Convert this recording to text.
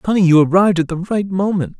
Honey, you arrived at the right moment.